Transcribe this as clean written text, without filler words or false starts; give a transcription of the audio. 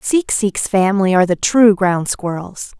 Seek Seek's family are the true ground squirrels.